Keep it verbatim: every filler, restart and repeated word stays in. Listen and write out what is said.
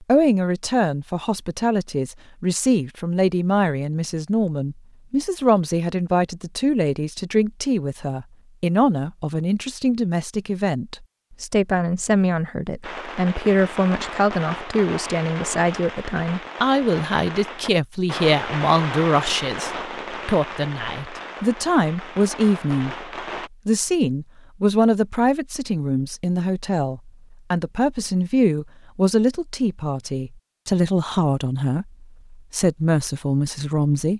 Owing a return for hospitalities received from Lady Myrie and Missus Norman, Missus Romsey had invited the two ladies to drink tea with her, in honour of an interesting domestic event. Stepan and Semyon heard it, and Pyotr Fomitch Kalganov too was standing beside you at the time. I will hide it carefully here among the rushes, thought the knight. The time was evening. The scene was one of the private sitting rooms in the hotel, and the purpose in view was a little tea party. "It's a little hard on her," said merciful Missus Romsey.